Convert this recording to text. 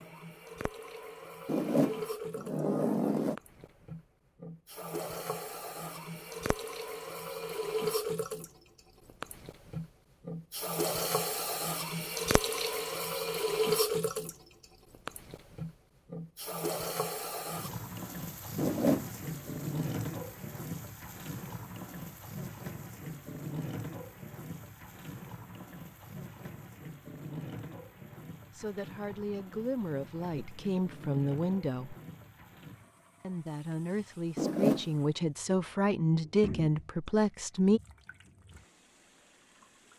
So that hardly a glimmer of light came from the window. And that unearthly screeching which had so frightened Dick and perplexed me